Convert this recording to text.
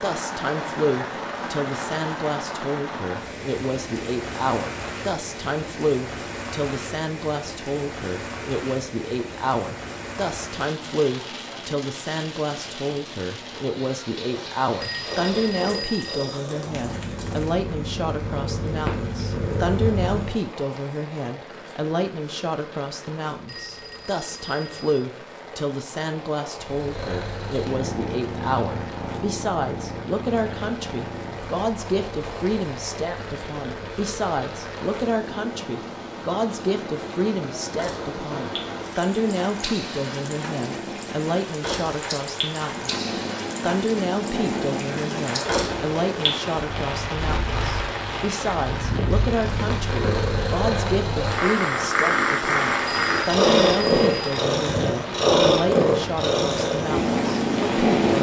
Thus time flew, till the sandglass told her it was the 8th hour. Thus time flew, till the sandglass told her it was the 8th hour. Thus time flew, till the sandglass told her it was the 8th hour. Thunder now peaked over her head, and lightning shot across the mountains. Thunder now peaked over her head, and lightning shot across the mountains. Thus time flew, till the sandglass told her it was the 8th hour. Besides, look at our country. God's gift of freedom is stamped upon it. Besides, look at our country. God's gift of freedom is stamped upon it. Thunder now peaked over her head, and lightning shot across the mountains. Thunder now peaked over her head, and lightning shot across the mountains. Besides, look at our country. God's gift of freedom is stamped upon it. Thunder now peaked over her head, and lightning shot across the mountains.